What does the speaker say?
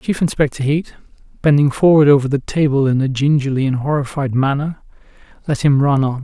Chief Inspector Heat, bending forward over the table in a gingerly and horrified manner, let him run on.